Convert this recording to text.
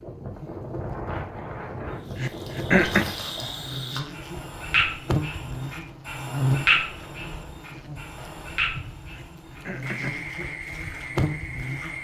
(no speech)